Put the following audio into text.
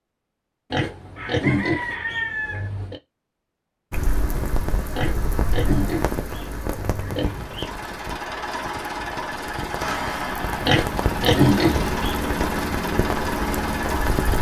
(no speech)